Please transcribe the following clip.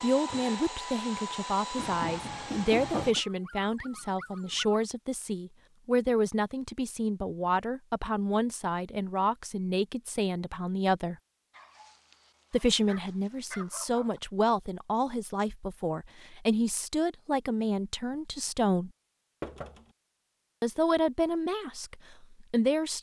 The old man whipped the handkerchief off his eyes, and there the fisherman found himself on the shores of the sea, where there was nothing to be seen but water upon one side and rocks and naked sand upon the other. The fisherman had never seen so much wealth in all his life before, and he stood like a man turned to stone, as though it had been a mask. And there